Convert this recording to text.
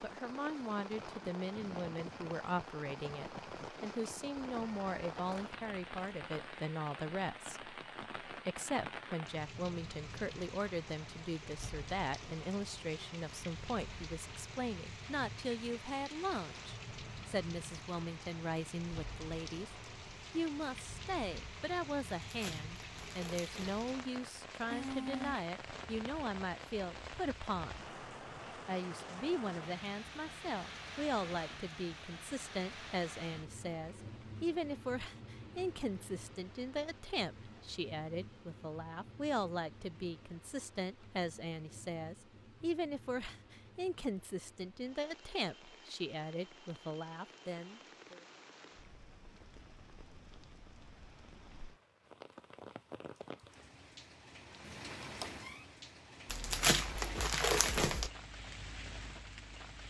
But her mind wandered to the men and women who were operating it, and who seemed no more a voluntary part of it than all the rest, except when Jack Wilmington curtly ordered them to do this or that in illustration of some point he was explaining. "Not till you've had lunch," said Mrs. Wilmington, rising with the ladies. "You must stay." "But I was a hen, and there's no use trying to deny it. You know I might feel put upon. I used to be one of the hens myself. We all like to be consistent, as Annie says, even if we're inconsistent in the attempt," she added with a laugh. "We all like to be consistent, as Annie says, even if we're inconsistent in the attempt," she added with a laugh. Then